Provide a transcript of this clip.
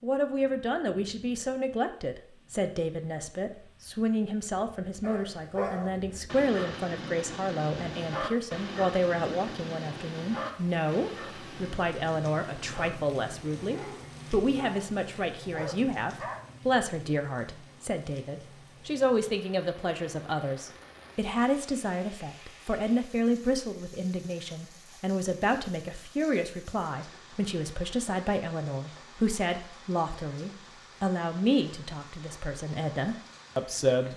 "What have we ever done that we should be so neglected?" said David Nesbitt, swinging himself from his motorcycle and landing squarely in front of Grace Harlow and Anne Pearson while they were out walking one afternoon. "No," replied Eleanor a trifle less rudely, "but we have as much right here as you have." "Bless her dear heart," said David. "She's always thinking of the pleasures of others." It had its desired effect, for Edna fairly bristled with indignation and was about to make a furious reply when she was pushed aside by Eleanor, who said loftily, "Allow me to talk to this person, Edna." "Upset,"